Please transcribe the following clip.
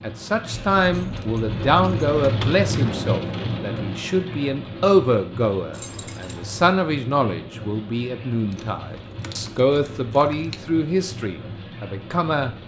At such time will the down-goer bless himself that he should be an over-goer, and the sun of his knowledge will be at noontide. Thus goeth the body through history, a becomer